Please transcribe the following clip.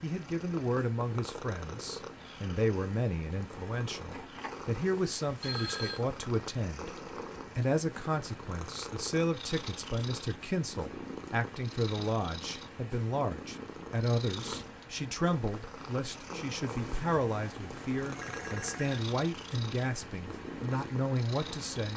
He had given the word among his friends, and they were many and influential, that here was something which they ought to attend, and as a consequence the sale of tickets by Mr. Kinsale, acting for the lodge, had been large. At others she trembled lest she should be paralyzed with fear and stand white and gasping, not knowing what to say